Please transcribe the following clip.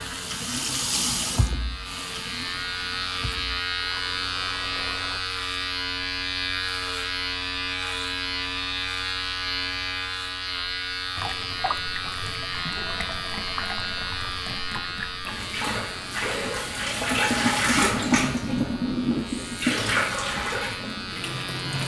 (no speech)